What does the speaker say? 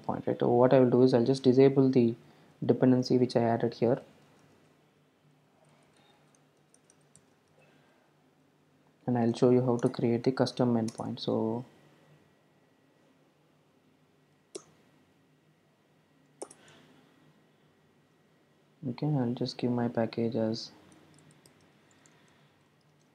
point, right? So what I will do is I'll just disable the dependency which I added here. And I'll show you how to create the custom endpoint. So okay, I'll just give my package as